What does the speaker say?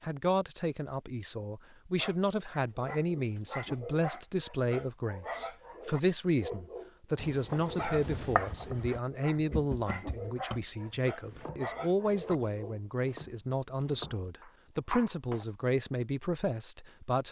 Had God taken up Esau, we should not have had by any means such a blessed display of grace, for this reason, that he does not appear before us in the unamiable light in which we see Jacob. It is always the way when grace is not understood. The principles of grace may be professed, but